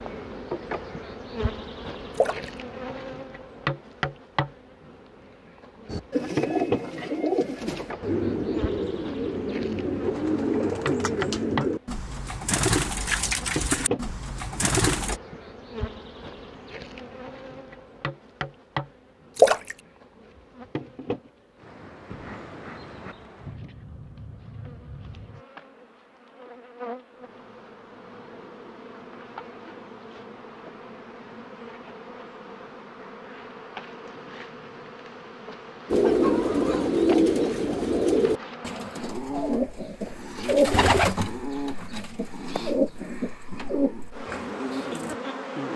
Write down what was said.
(no speech)